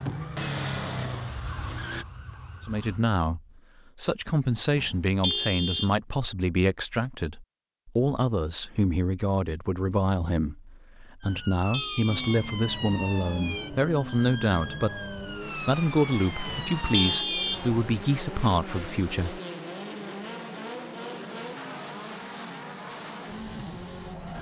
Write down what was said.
Now, such compensation being obtained as might possibly be extracted. All others whom he regarded would revile him, and now he must live with this woman alone. Very often, no doubt, but Madame Gordeloup, if you please, we would be geese apart for the future.